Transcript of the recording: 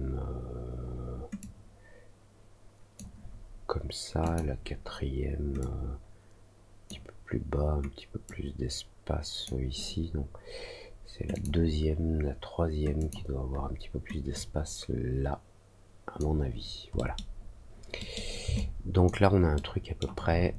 comme ça, la quatrième un petit peu plus bas, un petit peu plus d'espace ici, donc c'est la deuxième, la troisième qui doit avoir un petit peu plus d'espace là, à mon avis. Voilà. Donc là on a un truc à peu près